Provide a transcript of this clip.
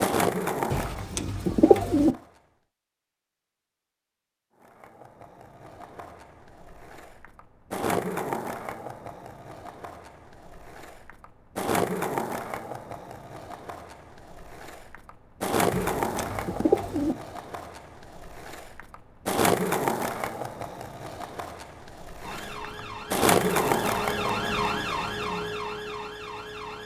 (no speech)